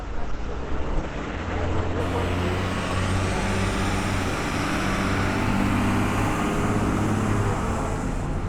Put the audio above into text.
(no speech)